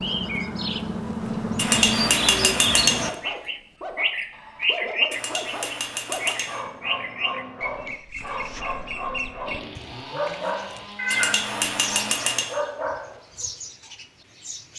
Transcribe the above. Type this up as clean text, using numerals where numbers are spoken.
(no speech)